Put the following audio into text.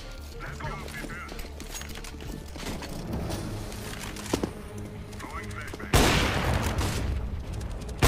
(no speech)